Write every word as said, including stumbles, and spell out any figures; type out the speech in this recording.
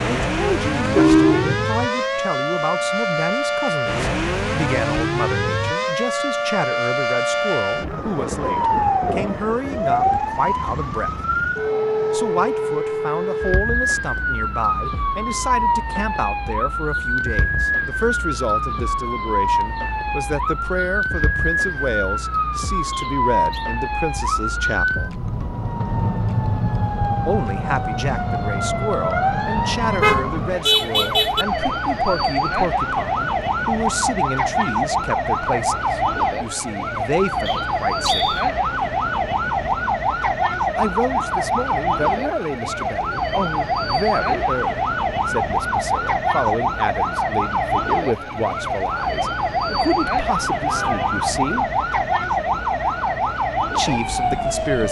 I told you yesterday that I would tell you about some of Danny's cousins, began Old Mother Nature, just as Chatterer the Red Squirrel, who was late, came hurrying up quite out of breath. So Whitefoot found a hole in a stump nearby and decided to camp out there for a few days. The first result of this deliberation was that the prayer for the Prince of Wales ceased to be read in the princess's chapel. Only Happy Jack the Gray Squirrel and Chatterer the Red Squirrel and Prickly Porky the Porcupine, who were sitting in trees, kept their places. You see, they felt quite safe. I rose this morning very early, Mister Benny. Oh, very early, said Miss Priscilla, following Adam's lady figure with watchful eyes. I couldn't possibly sleep, you see. Chiefs of the conspiracy